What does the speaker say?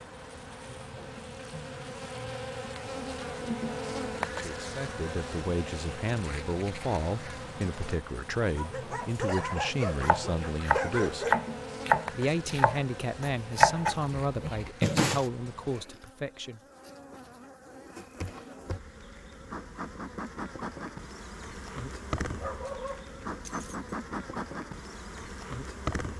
It's expected that the wages of hand labor will fall, in a particular trade, into which machinery is suddenly introduced. The 18 handicapped man has some time or other played every hole on the course to perfection.